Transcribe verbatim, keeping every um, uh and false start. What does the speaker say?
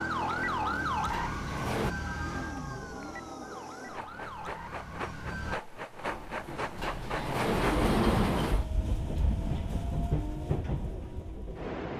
(no speech)